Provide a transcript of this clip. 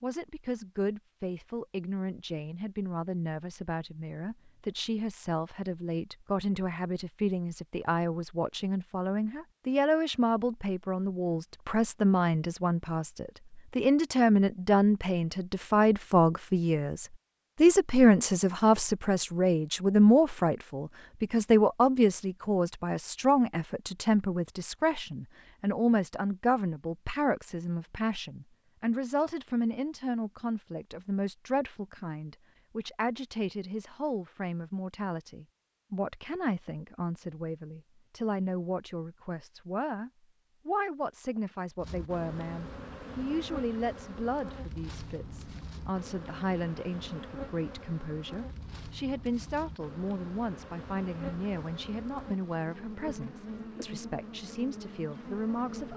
Was it because good, faithful, ignorant Jane had been rather nervous about Amira that she herself had of late got into a habit of feeling as if the ayah was watching and following her? The yellowish marbled paper on the walls depressed the mind as one passed it. The indeterminate, dun paint had defied fog for years. These appearances of half-suppressed rage were the more frightful because they were obviously caused by a strong effort to temper with discretion an almost ungovernable paroxysm of passion, and resulted from an internal conflict of the most dreadful kind, which agitated his whole frame of mortality. "What can I think?" answered Waverley, "till I know what your requests were." "Why, what signifies what they were, man? He usually lets blood for these fits," answered the Highland ancient with great composure. She had been startled more than once by finding her near when she had not been aware of her presence. In this respect she seems to feel the remarks of